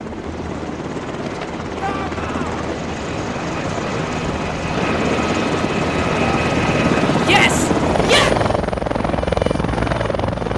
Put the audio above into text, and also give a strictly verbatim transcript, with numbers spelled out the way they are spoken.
Yes! Yeah!